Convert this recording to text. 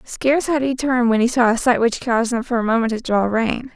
Scarce had he turned when he saw a sight which caused him for a moment to draw rein.